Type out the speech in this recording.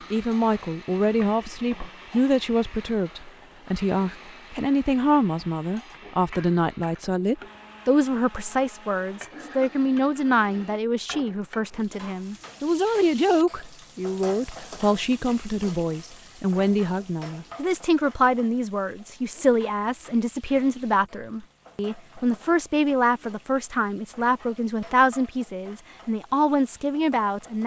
Even Michael, already half asleep, knew that she was perturbed, and he asked, "Can anything harm us, Mother, after the night lights are lit?" Those were her precise words, so there can be no denying that it was she who first tempted him. "It was only a joke," he roared, while she comforted her boys, and Wendy hugged Nana. To this Tink replied in these words, "You silly ass," and disappeared into the bathroom. When the first baby laughed for the first time, its laugh broke into 1,000 pieces, and they all went skipping about, and